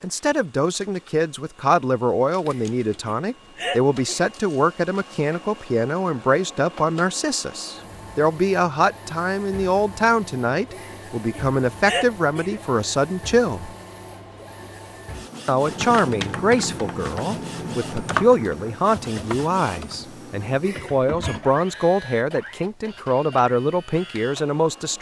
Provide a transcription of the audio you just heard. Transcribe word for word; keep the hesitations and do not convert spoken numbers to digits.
Instead of dosing the kids with cod liver oil when they need a tonic, they will be set to work at a mechanical piano and braced up on Narcissus. There'll be a hot time in the old town tonight will become an effective remedy for a sudden chill. Now a charming, graceful girl with peculiarly haunting blue eyes and heavy coils of bronze gold hair that kinked and curled about her little pink ears in a most distracting